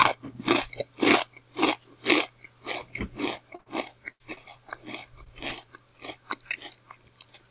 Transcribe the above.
(no speech)